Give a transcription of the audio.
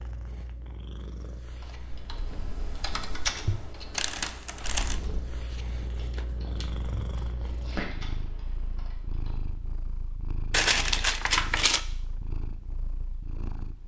(no speech)